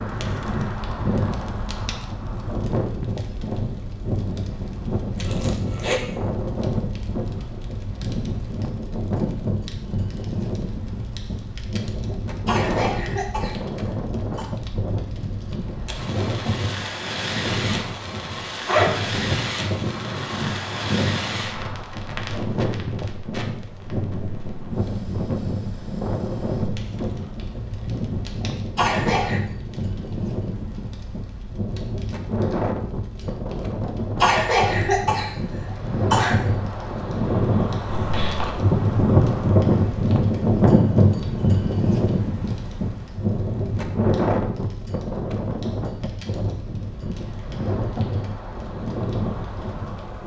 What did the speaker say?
(no speech)